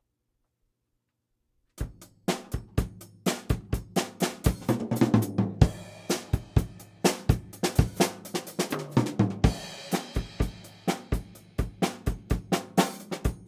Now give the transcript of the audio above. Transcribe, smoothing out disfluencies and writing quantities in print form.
(no speech)